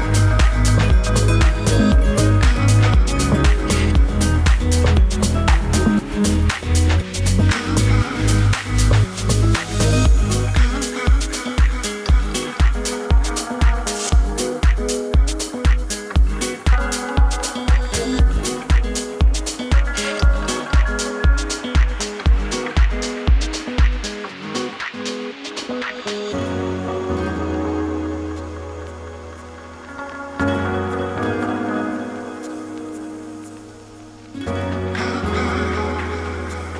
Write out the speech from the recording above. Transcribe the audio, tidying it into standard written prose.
(no speech)